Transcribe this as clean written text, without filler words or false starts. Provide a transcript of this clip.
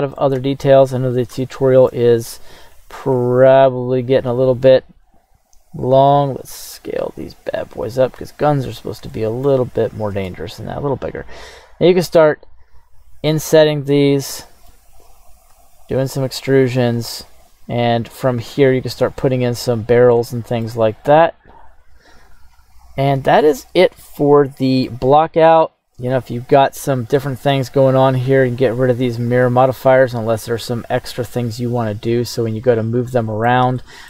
of other details. I know the tutorial is probably getting a little bit long. Let's scale these bad boys up because guns are supposed to be a little bit more dangerous than that, a little bigger. Now you can start insetting these, doing some extrusions, and from here you can start putting in some barrels and things like that. And that is it for the block out. You know, if you've got some different things going on here, you can get rid of these mirror modifiers unless there's some extra things you want to do. So when you go to move them around,